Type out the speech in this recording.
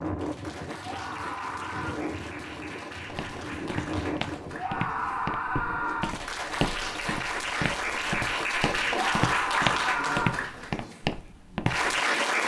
(no speech)